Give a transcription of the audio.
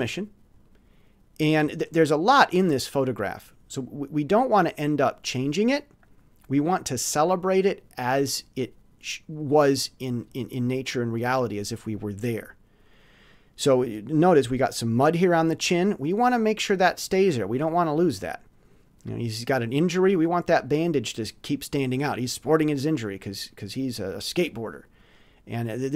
mission. And there's a lot in this photograph. So we don't want to end up changing it. We want to celebrate it as it was in nature and reality, as if we were there. So notice we got some mud here on the chin. We want to make sure that stays there. We don't want to lose that. You know, he's got an injury. We want that bandage to keep standing out. He's sporting his injury because he's a skateboarder. And